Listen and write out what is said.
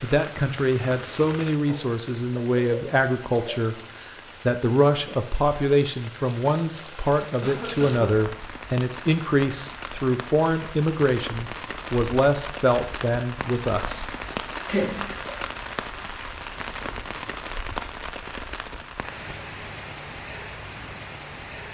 That country had so many resources in the way of agriculture that the rush of population from one part of it to another and its increase through foreign immigration was less felt than with us.